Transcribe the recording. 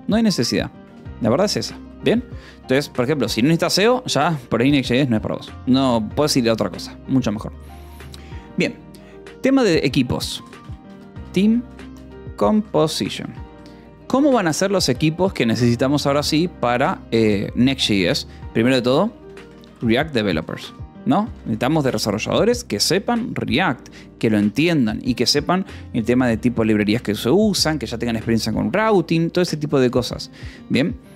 No hay necesidad. La verdad es esa. ¿Bien? Entonces, por ejemplo, si no necesitas SEO, ya por ahí Next.js no es para vos. No, puedes ir a otra cosa. Mucho mejor. Bien. Tema de equipos. Team Composition. ¿Cómo van a ser los equipos que necesitamos ahora sí para Next.js? Primero de todo, React Developers, ¿no? Necesitamos de desarrolladores que sepan React, que lo entiendan y que sepan el tema de tipo de librerías que se usan, que ya tengan experiencia con routing, todo ese tipo de cosas. Bien.